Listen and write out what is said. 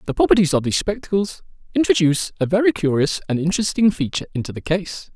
The properties of these spectacles introduce a very curious and interesting feature into the case.